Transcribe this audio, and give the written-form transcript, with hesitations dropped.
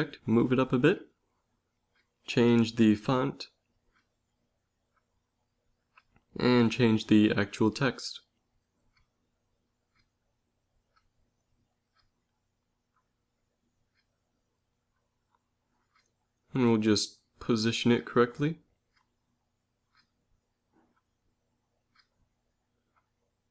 Move it up a bit. Change the font. And change the actual text. And we'll just position it correctly.